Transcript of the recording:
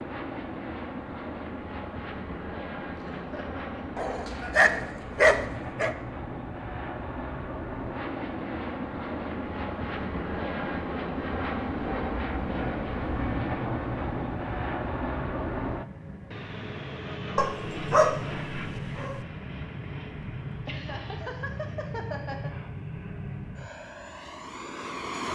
(no speech)